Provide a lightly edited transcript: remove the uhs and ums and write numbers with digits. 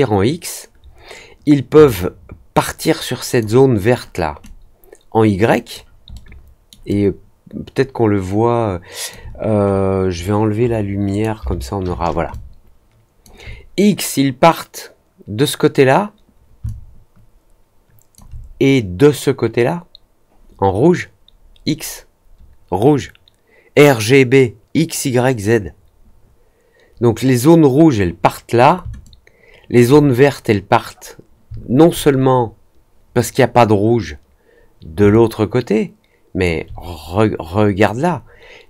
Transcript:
en X, ils peuvent partir sur cette zone verte là en Y, et peut-être qu'on le voit, je vais enlever la lumière, comme ça on aura, voilà. X, ils partent de ce côté-là, et de ce côté-là, en rouge, X, rouge, RGB, X, Y, Z. Donc les zones rouges, elles partent là, les zones vertes, elles partent non seulement parce qu'il n'y a pas de rouge de l'autre côté, mais regarde là,